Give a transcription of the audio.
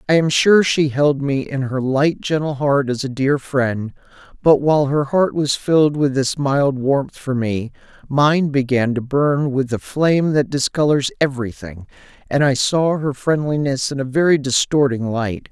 I am sure she held me in her light, gentle heart as a dear friend, but while her heart was filled with this mild warmth for me, mine began to burn with the flame that discolors everything, and I saw her friendliness in a very distorting light.